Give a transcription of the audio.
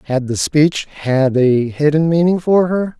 Had the speech had a hidden meaning for her?